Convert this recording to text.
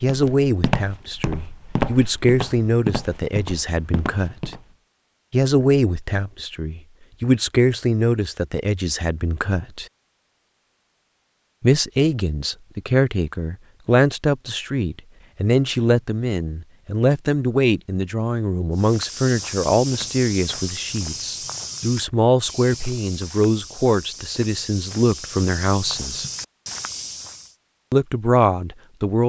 He has a way with tapestry. You would scarcely notice that the edges had been cut. He has a way with tapestry. You would scarcely notice that the edges had been cut. Miss Agins, the caretaker, glanced up the street, and then she let them in, and left them to wait in the drawing-room amongst furniture all mysterious with sheets. Through small square panes of rose quartz the citizens looked from their houses. Looked abroad, the world